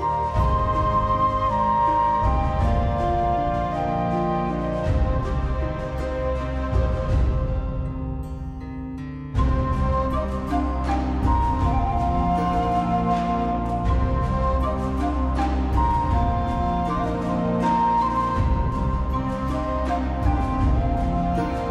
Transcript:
(no speech)